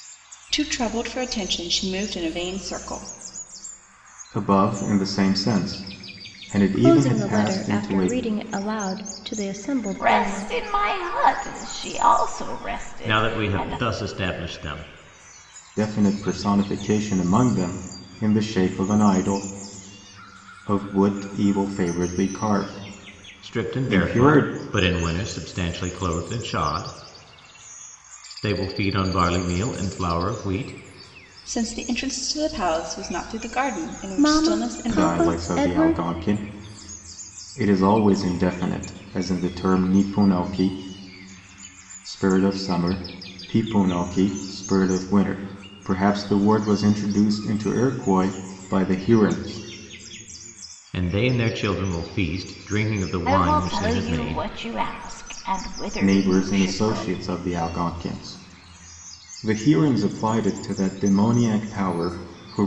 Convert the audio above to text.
Too troubled for attention, she moved in a vain circle. Above, in the same sense. And it even had passed into after reading it aloud to the assembled rest in my hut as she also rested. Now that we have thus established them. Definite personification among them in the shape of an idol, of wood evil-favoredly carved. Stripped and barefoot, but in winter substantially clothed and shod. They will feed on barley meal and flour of wheat. Since the entrance to the palace was not through the garden, in which stillness and dialects of the Algonquin, it is always indefinite, as in the term Nipunauki, spirit of summer, Pipunauki, spirit of winter. Perhaps the word was introduced into Iroquois by the Hurons. And they and their children will feast, drinking of the wine which they have made. What you ask, and whither neighbors and associates of the Algonquins. The Hurons applied it to that demoniac power